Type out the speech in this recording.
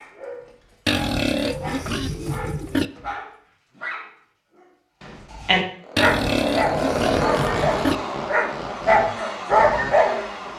And